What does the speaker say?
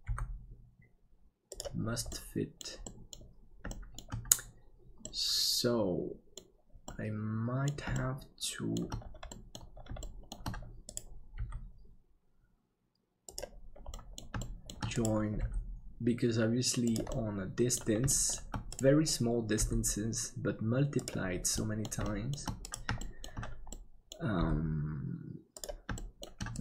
must fit. So I might have to join, because obviously on a distance, very small distances, but multiplied so many times,